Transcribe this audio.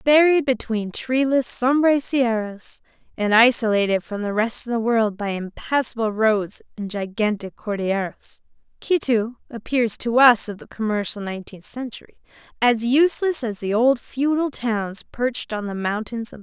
Buried between treeless Sombre Sierras and isolated from the rest of the world by impassable roads and gigantic cordilleras, Quito appears to us of the commercial 19th century as useless as the old feudal towns perched on the mountains of